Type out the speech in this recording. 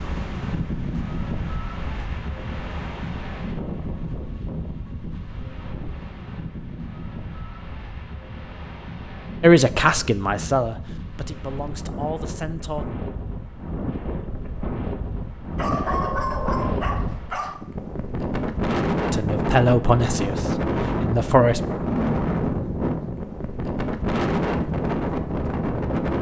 There is a cask in my cellar, but it belongs to all the centaurs. Of Peloponnesus in the forest.